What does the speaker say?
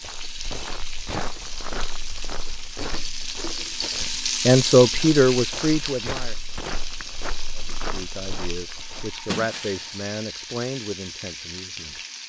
And so Peter was free to admire all these Greek ideas, which the rat-faced man explained with intense amusement.